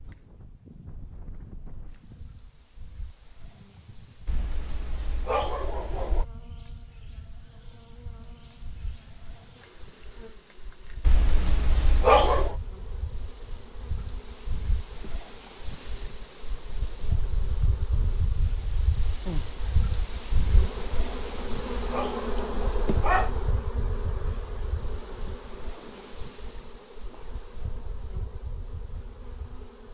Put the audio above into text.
(no speech)